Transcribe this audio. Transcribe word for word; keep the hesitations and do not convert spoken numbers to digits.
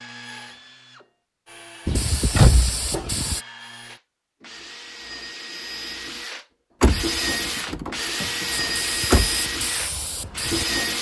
(no speech)